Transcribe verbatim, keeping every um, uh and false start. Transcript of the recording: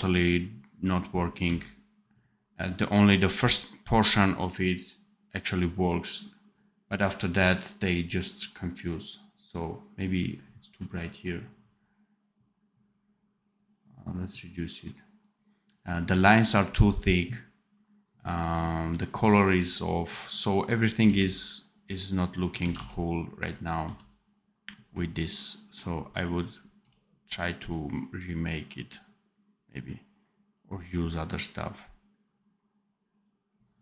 totally not working. Uh, the only the first portion of it actually works, but after that they just confuse. So maybe it's too bright here. Uh, let's reduce it. Uh, the lines are too thick. Um, the color is off, so everything is is not looking cool right now with this. So I would try to remake it maybe, or use other stuff.